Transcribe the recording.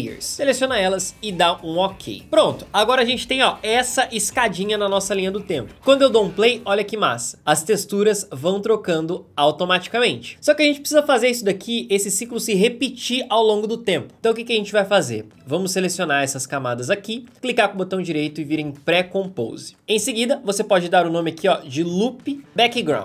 Seleciona elas e dá um ok. Pronto, agora a gente tem, ó, essa escadinha na nossa linha do tempo. Quando eu dou um play, olha que massa. As texturas vão trocando automaticamente. Só que a gente precisa fazer isso daqui, esse ciclo se repetir ao longo do tempo. Então o que a gente vai fazer? Vamos selecionar essas camadas aqui, clicar com o botão direito e vir em Pré-Compose. Em seguida, você pode dar o nome aqui, ó, de Loop Background.